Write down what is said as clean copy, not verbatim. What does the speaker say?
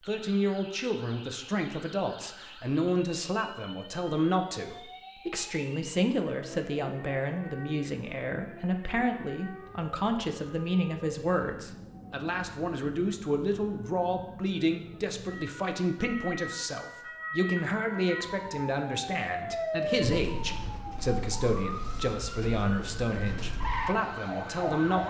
13-year-old children with the strength of adults, and no one to slap them or tell them not to. Extremely singular, said the young Baron with a musing air, and apparently unconscious of the meaning of his words. At last one is reduced to a little, raw, bleeding, desperately fighting pinpoint of self. You can hardly expect him to understand, at his age, said the custodian, jealous for the honor of Stonehenge. Flap them or tell them not